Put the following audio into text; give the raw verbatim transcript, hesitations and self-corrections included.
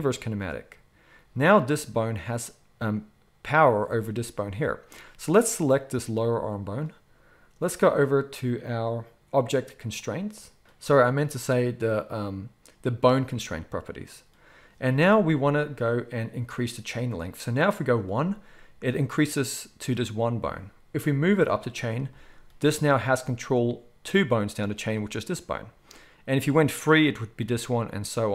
inverse kinematic. Now this bone has um, power over this bone here. So let's select this lower arm bone. Let's go over to our object constraints. Sorry, I meant to say the, um, the bone constraint properties. And now we want to go and increase the chain length. So now if we go one, it increases to this one bone. If we move it up the chain, this now has control two bones down the chain, which is this bone. And if you went free, it would be this one and so